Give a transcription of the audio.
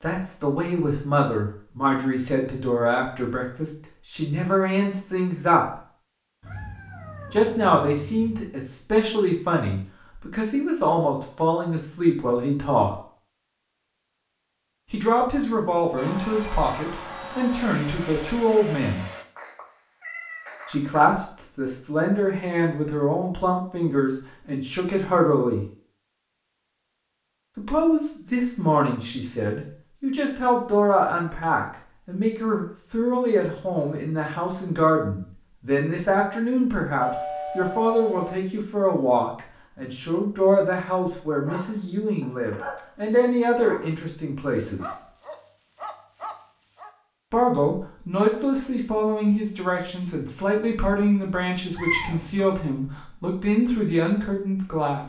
That's the way with Mother, Marjorie said to Dora after breakfast. She never ends things up. Just now they seemed especially funny because he was almost falling asleep while he talked. He dropped his revolver into his pocket and turned to the two old men. She clasped the slender hand with her own plump fingers and shook it heartily. "Suppose this morning," she said, "you just help Dora unpack and make her thoroughly at home in the house and garden. Then this afternoon, perhaps, your father will take you for a walk and show Dora the house where Mrs. Ewing lived and any other interesting places." Fargo, noiselessly following his directions and slightly parting the branches which concealed him, looked in through the uncurtained glass.